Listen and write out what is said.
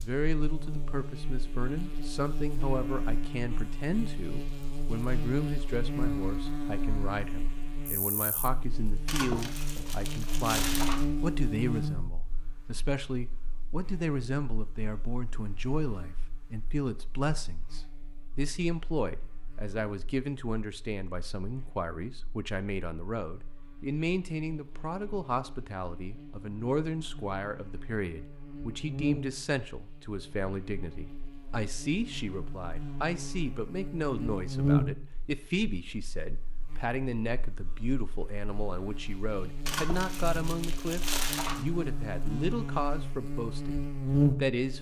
Very little to the purpose, Miss Vernon. Something, however, I can pretend to. When my groom has dressed my horse, I can ride him. And when my hawk is in the field, I can fly him. What do they resemble? Especially, what do they resemble if they are born to enjoy life and feel its blessings? This he employed, as I was given to understand by some inquiries, which I made on the road, in maintaining the prodigal hospitality of a northern squire of the period, which he deemed essential to his family dignity. "I see," she replied, "I see, but make no noise about it. If Phoebe," she said, patting the neck of the beautiful animal on which she rode, "had not got among the cliffs, you would have had little cause for boasting. That is,